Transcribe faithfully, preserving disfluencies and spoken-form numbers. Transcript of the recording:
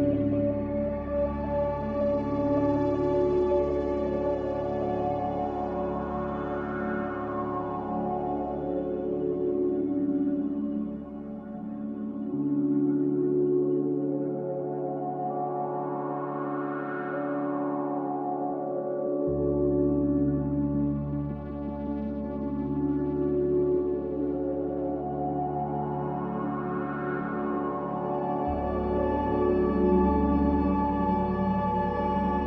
(no speech)